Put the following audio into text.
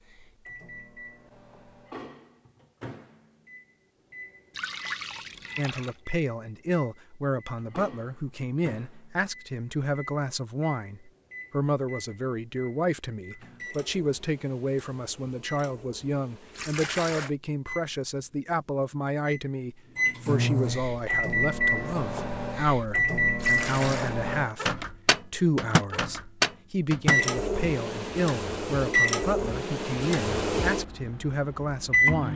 and to look pale and ill, whereupon the butler, who came in, asked him to have a glass of wine. "Her mother was a very dear wife to me, but she was taken away from us when the child was young, and the child became precious as the apple of my eye to me, for she was all I had left to love. Hour, an hour and a half, 2 hours." He began to look pale and ill, whereupon the butler, who came in, asked him to have a glass of wine.